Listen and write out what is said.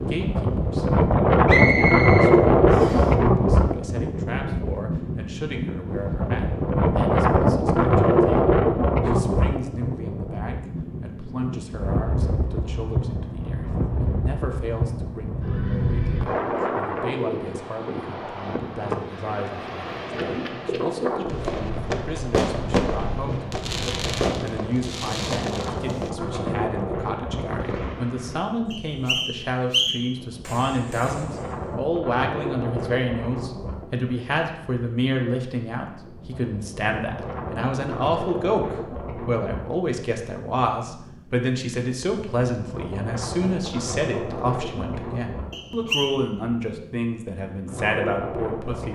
gatekeepers. Setting traps for and shooting her wherever met. Then his pistols get jolting. She springs nimbly in the back and plunges her arms up to the shoulders into the air, and never fails to bring her away. And the daylight has hardly had time to dazzle his eyes. She also took a few for prisoners when she brought home to her, and then used a fine band of kittens which she had in the cottage garden. When the salmon came up the shallow streams to spawn in thousands, all waggling under his very nose, and to be had for the mere lifting out, he couldn't stand that. And I was an awful goke. Well, I always guessed I was, but then she said it so pleasantly, and as soon as she said it, off she went again. All the cruel and unjust things that have been said about poor Pussy